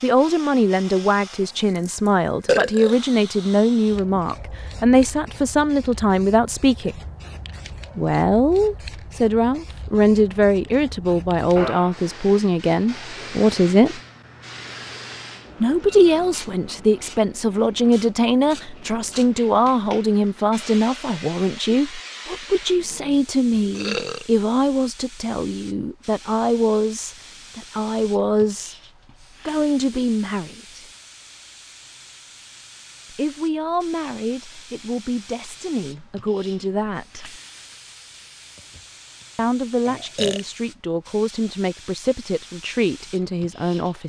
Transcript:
The older moneylender wagged his chin and smiled, but he originated no new remark, and they sat for some little time without speaking. "Well," said Ralph, rendered very irritable by old Arthur's pausing again, "what is it?" "Nobody else went to the expense of lodging a detainer, trusting to our holding him fast enough, I warrant you. What would you say to me if I was to tell you that I was going to be married? If we are married, it will be destiny, according to that." The sound of the latchkey in the street door caused him to make a precipitate retreat into his own office.